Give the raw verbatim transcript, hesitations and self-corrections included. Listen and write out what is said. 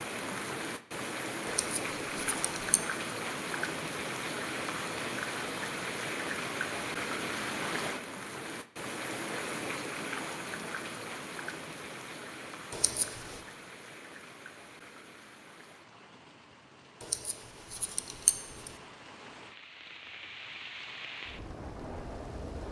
(no speech)